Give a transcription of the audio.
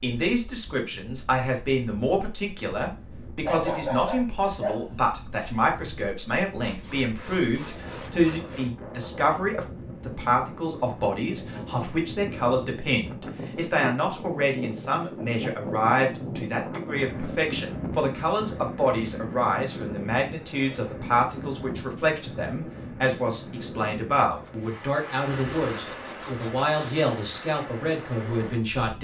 In these descriptions I have been the more particular, because it is not impossible but that microscopes may at length be improved to the discovery of the particles of bodies on which their colours depend, if they are not already in some measure arrived to that degree of perfection. For the colours of bodies arise from the magnitudes of the particles which reflect them, as was explained above. Would dart out of the woods with a wild yell to scalp a redcoat who had been shot